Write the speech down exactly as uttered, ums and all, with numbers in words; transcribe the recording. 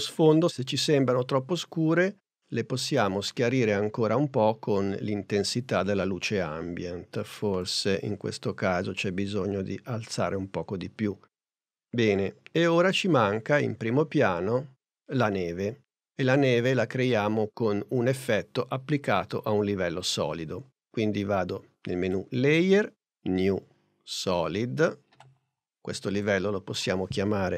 sfondo, se ci sembrano troppo scure, le possiamo schiarire ancora un po' con l'intensità della luce ambient. Forse in questo caso c'è bisogno di alzare un poco di più. Bene, e ora ci manca in primo piano la neve, e la neve la creiamo con un effetto applicato a un livello solido. Quindi vado nel menu Layer, New, Solid. Questo livello lo possiamo chiamare